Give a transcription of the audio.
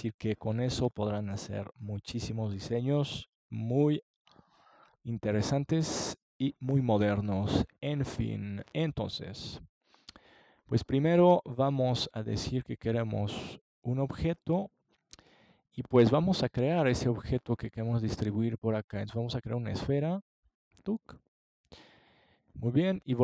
decir que con eso podrán hacer muchísimos diseños muy interesantes y muy modernos. En fin, entonces, pues primero vamos a decir que queremos un objeto y pues vamos a crear ese objeto que queremos distribuir por acá. Entonces vamos a crear una esfera. ¡Tuc! Muy bien, y